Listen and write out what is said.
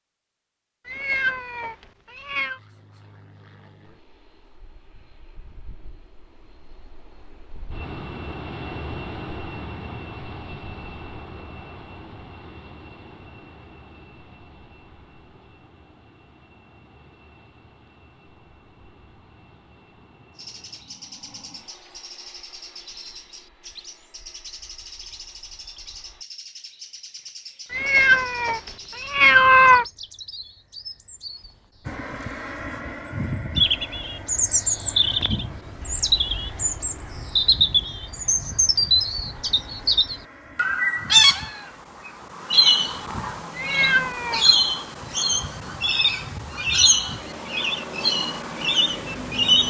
(no speech)